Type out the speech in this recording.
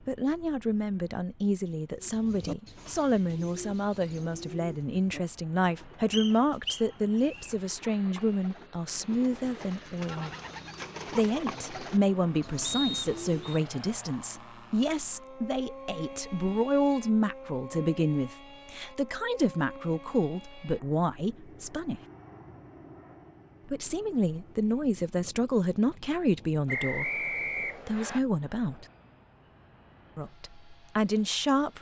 But Lanyard remembered uneasily that somebody, Solomon or some other who must have led an interesting life, had remarked that the lips of a strange woman are smoother than oil. They ate. May one be precise at so great a distance? Yes, they ate broiled mackerel to begin with. The kind of mackerel called, but why, Spanish. But seemingly the noise of their struggle had not carried beyond the door. There was no one about. And in sharp